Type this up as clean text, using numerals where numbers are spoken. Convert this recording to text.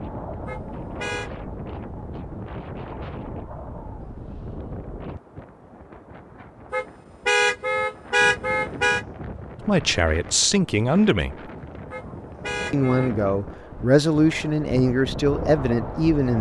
My chariot's sinking under me. One ago, resolution and anger still evident even in